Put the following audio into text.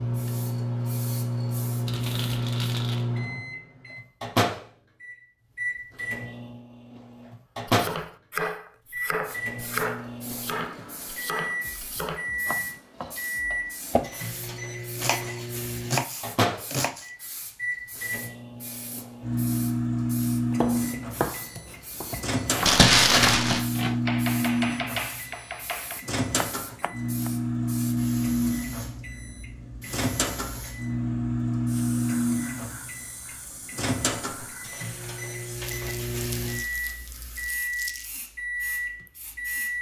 (no speech)